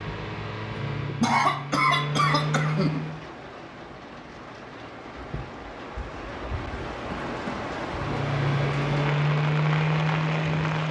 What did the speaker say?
(no speech)